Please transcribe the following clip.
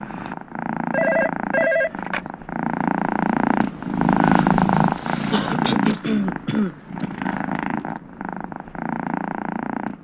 (no speech)